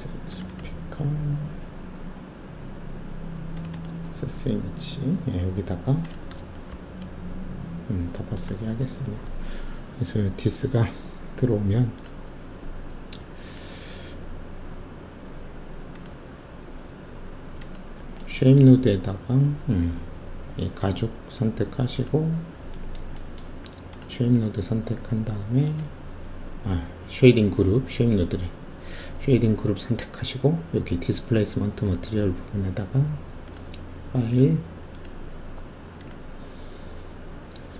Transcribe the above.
그래서 이미지 여기다가 덮어쓰기 하겠습니다. 그래서 디스가 들어오면 쉐입 노드에다가 이 가죽 선택하시고 쉐입 노드 선택한 다음에 쉐이딩 그룹, 쉐입 노드래 쉐이딩 그룹 선택하시고 여기 디스플레이스먼트 머티리얼 부분에다가 파일